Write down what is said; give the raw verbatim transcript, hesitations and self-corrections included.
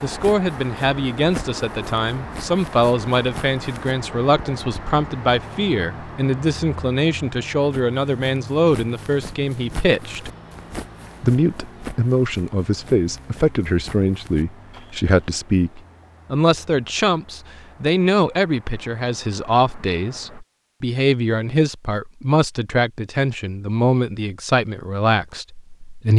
The score had been heavy against us at the time. Some fellows might have fancied Grant's reluctance was prompted by fear and a disinclination to shoulder another man's load in the first game he pitched. The mute emotion of his face affected her strangely. She had to speak. Unless they're chumps, they know every pitcher has his off days. Behavior on his part must attract attention the moment the excitement relaxed.